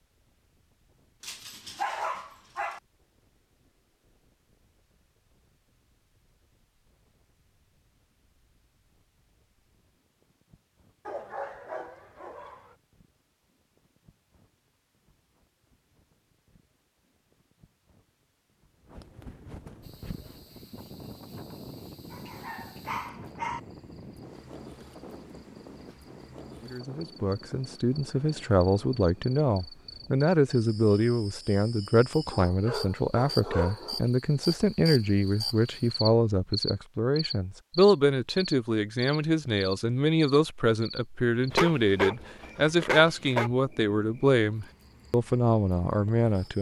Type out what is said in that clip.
Of his books and students of his travels would like to know, and that is his ability to withstand the dreadful climate of Central Africa and the consistent energy with which he follows up his explorations. Bilibin attentively examined his nails, and many of those present appeared intimidated, as if asking in what they were to blame. Phenomena are manna to